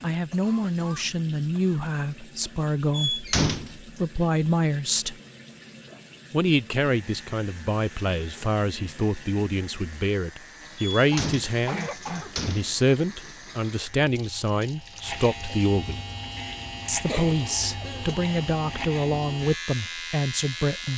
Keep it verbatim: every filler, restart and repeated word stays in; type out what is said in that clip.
"I have no more notion than you have, Spargo," replied Myerst. When he had carried this kind of by-play as far as he thought the audience would bear it, he raised his hand, and his servant, understanding the sign, stopped the organ. "It's the police, to bring a doctor along with them," answered Breton.